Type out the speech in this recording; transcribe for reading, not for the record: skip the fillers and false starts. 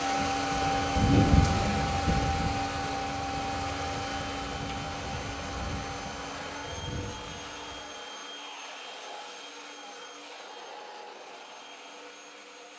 (no speech)